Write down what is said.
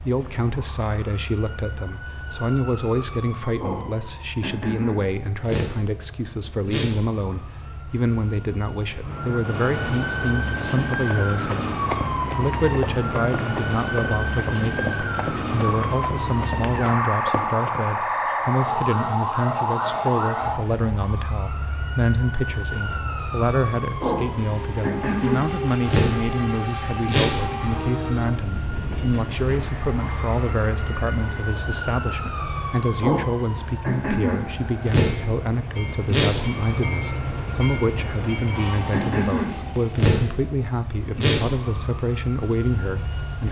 The old countess sighed as she looked at them. Sonia was always getting frightened lest she should be in the way, and tried to find excuses for leaving them alone, even when they did not wish it. They were the very faint stains of some other yellow substance. The liquid which had dried did not rub off as the makeup, and there were also some small round drops of dark red, almost hidden in the fancy red scrollwork of the lettering on the towel. Manton Pictures, Inc. The latter had escaped me altogether. The amount of money to be made in the movies had resulted, in the case of Manton, in luxurious equipment for all the various departments of his establishment, and as usual when speaking of Pierre, she began to tell anecdotes of his absent-mindedness, some of which had even been invented about it. She would have been completely happy if the thought of the separation awaiting her and